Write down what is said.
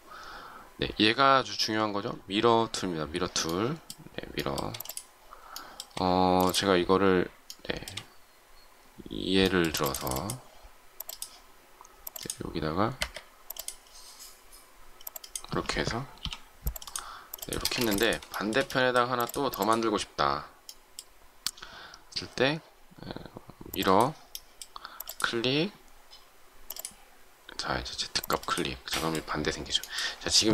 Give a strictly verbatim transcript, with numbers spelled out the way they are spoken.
네, 얘가 아주 중요한 거죠. 미러 툴입니다. 미러 툴. 네, 미러. 어, 제가 이거를, 네, 예를 들어서, 네, 여기다가, 이렇게 해서, 네, 이렇게 했는데, 반대편에다가 하나 또 더 만들고 싶다. 했을 때, 미러, 클릭, 자, 이제 Z값 클릭. 자, 그럼 반대 생기죠. 자, 지금